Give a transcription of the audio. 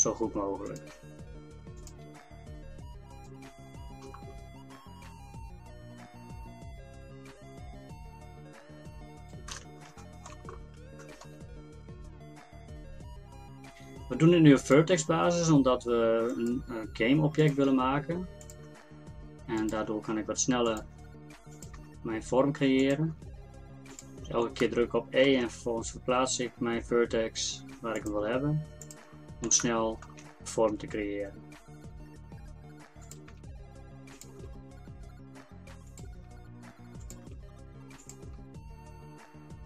Zo goed mogelijk. We doen het nu op vertex basis omdat we een game object willen maken. En daardoor kan ik wat sneller mijn vorm creëren. Dus elke keer druk ik op E en vervolgens verplaats ik mijn vertex waar ik hem wil hebben. Om snel vorm te creëren.